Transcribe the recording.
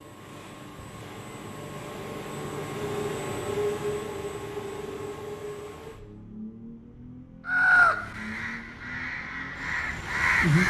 Mm-hmm.